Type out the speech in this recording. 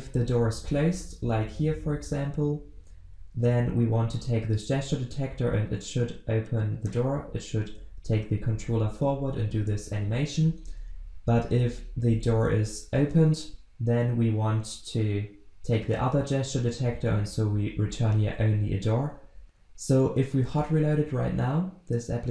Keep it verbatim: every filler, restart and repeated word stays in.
If the door is closed, like here for example, then we want to take this gesture detector and it should open the door. It should take the controller forward and do this animation. But if the door is opened, then we want to take the other gesture detector, and so we return here only a door. So if we hot reload it right now, this application